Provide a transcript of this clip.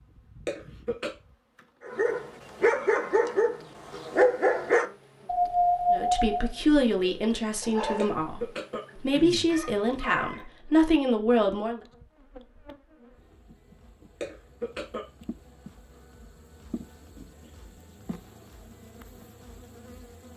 To be peculiarly interesting to them all. Maybe she is ill in town. Nothing in the world more...